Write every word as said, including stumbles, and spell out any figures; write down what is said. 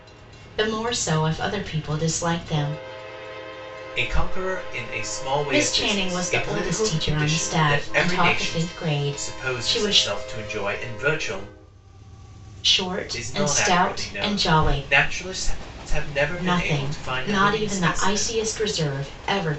The more so if other people disliked them. A conqueror in a small way. Miss Channing was the oldest teacher on the staff and taught the fifth grade. She was to enjoy in virtual. Short and stout and jolly. Naturalists have never been able to find nothing, not even the iciest reserve, ever